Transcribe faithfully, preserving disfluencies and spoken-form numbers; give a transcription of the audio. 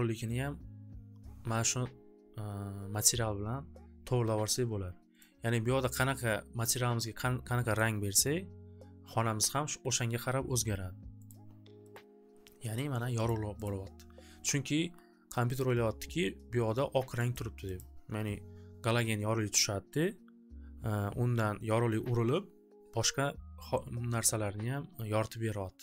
rolikini ham mana shu material bilan to'g'rilab olsak bo'ladi. Ya'ni bu yerda qanaqa materialimizga qanaqa rang bersak, xonamiz ham o'shanga qarab o'zgaradi. Ya'ni mana yorug'roq bo'lyapti. Chunki kompyuter o'ylayaptiki, bu yerda oq rang turibdi deb. Ya'ni galogen yorug'lik tushadi, undan yorug'lik urilib, boshqa narsalarni ham yoritib beryapti.